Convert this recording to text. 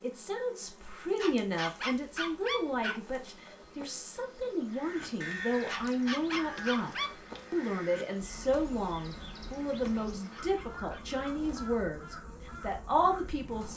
It sounds pretty enough, and it's a little like, but there's something wanting, though I know not what. Learned and so long, full of the most difficult Chinese words, that all the people